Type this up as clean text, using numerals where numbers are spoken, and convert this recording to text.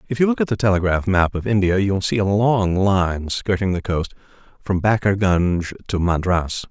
If you look at the telegraph map of India, you'll see a long line skirting the coast from Bakirganj to Madras.